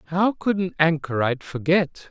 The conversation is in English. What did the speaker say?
How could an anchorite forget?